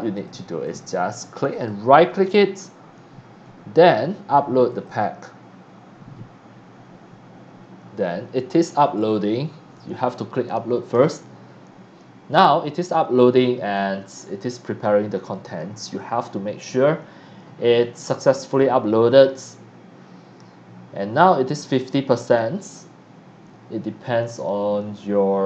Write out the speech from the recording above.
you need to do is just click and right click it, then upload the pack. Then it is uploading. You have to click upload first. Now it is uploading and it is preparing the contents. You have to make sure it's successfully uploaded. And now it is 50%. It depends on your